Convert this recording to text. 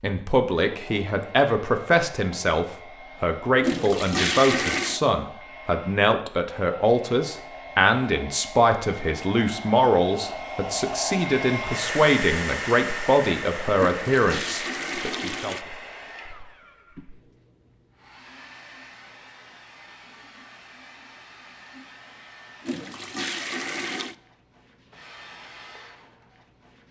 In public he had ever professed himself her grateful and devoted son, had knelt at her altars, and, in spite of his loose morals, had succeeded in persuading the great body of her adherents that he felt.